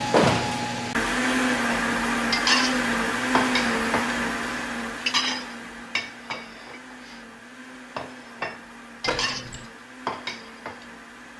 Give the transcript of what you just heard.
(no speech)